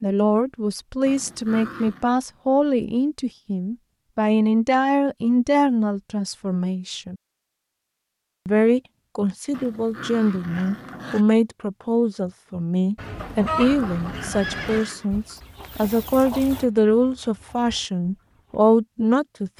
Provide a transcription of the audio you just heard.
The Lord was pleased to make me pass wholly into Him by an entire internal transformation. A very considerable gentleman who made proposals for me, and even such persons as according to the rules of fashion ought not to